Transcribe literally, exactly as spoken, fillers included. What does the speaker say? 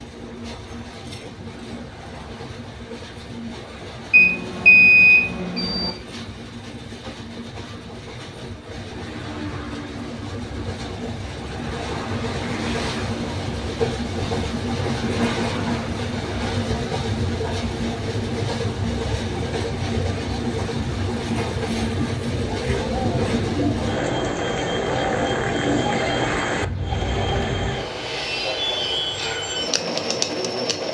(no speech)